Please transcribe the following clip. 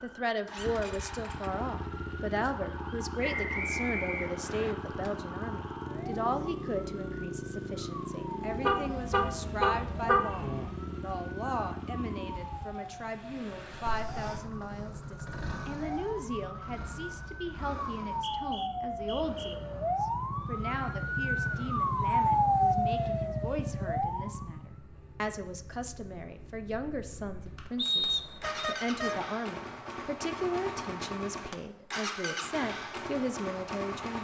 The threat of war was still far off, but Albert, who was greatly concerned over the state of the Belgian army, did all he could to increase its efficiency. Everything was prescribed by law. The law emanated from a tribunal 5,000 miles distant. And the new zeal had ceased to be healthy in its tone as the old zeal was, for now the fierce demon Mammon was making his voice heard in this matter. As it was customary for younger sons of princes to enter the army, particular attention was paid, as we have said, to his military training.